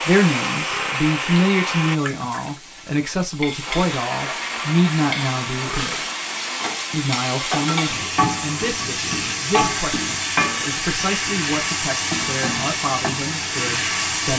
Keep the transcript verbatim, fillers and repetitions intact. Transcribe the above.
Their names, being familiar to nearly all, and accessible to quite all, need not now be repeated. Denial of premonition. And this issue, this question, is precisely what the text declared our fathers understood that